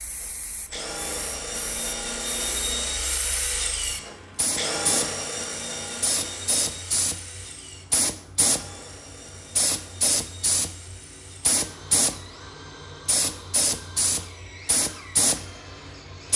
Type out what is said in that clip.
(no speech)